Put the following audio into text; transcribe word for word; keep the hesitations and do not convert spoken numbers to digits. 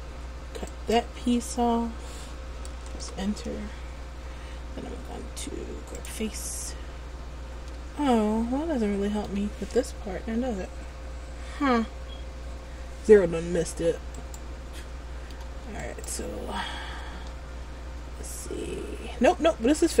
cut that piece off. Let's enter. Then I'm going to go to face. Oh, well, that doesn't really help me with this part, now does it? Huh. Zero done missed it. Alright, so let's see. Nope, nope, this is